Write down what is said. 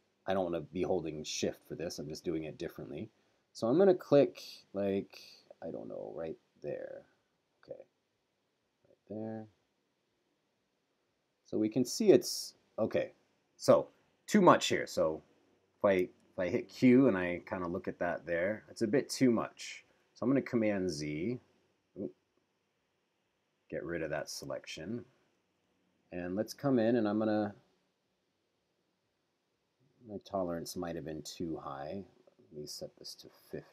I don't want to be holding shift for this. I'm just doing it differently. So I'm going to click, like, I don't know, right there. Okay, right there. So we can see it's, okay, so too much here. So if I hit Q and I kind of look at that there, it's a bit too much. So I'm going to Command Z, get rid of that selection. And let's come in and I'm going to, my tolerance might have been too high. Let me set this to 50.